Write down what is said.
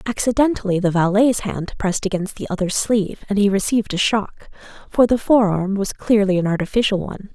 Accidentally, the valet's hand pressed against the other's sleeve, and he received a shock, for the forearm was clearly an artificial one.